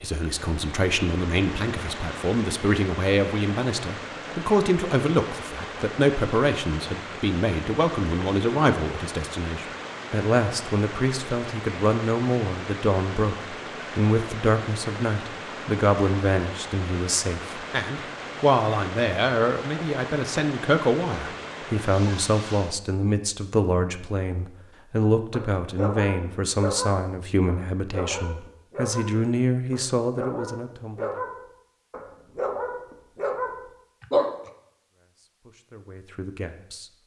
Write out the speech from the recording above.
His earnest concentration on the main plank of his platform, the spiriting away of William Bannister, had caused him to overlook the fact that no preparations had been made to welcome him on his arrival at his destination. At last, when the priest felt he could run no more, the dawn broke, and with the darkness of night, the goblin vanished and he was safe. And, while I'm there, maybe I'd better send Kirk a wire. He found himself lost in the midst of the large plain, and looked about in vain for some sign of human habitation. As he drew near, he saw that it was in a tumble. Grass pushed their way through the gaps,